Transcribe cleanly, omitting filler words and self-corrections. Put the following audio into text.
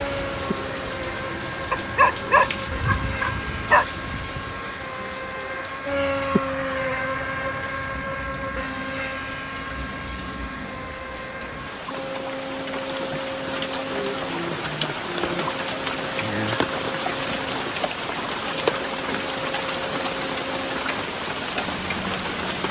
(no speech)